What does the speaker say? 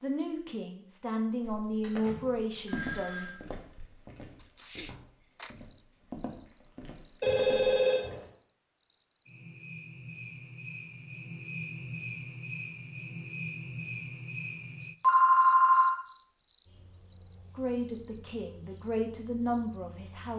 The new king standing on the inauguration stone. Grade of the king, the grade to the number of his house.